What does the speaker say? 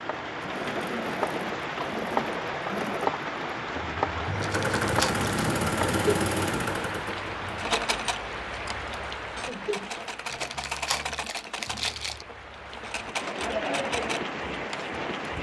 (no speech)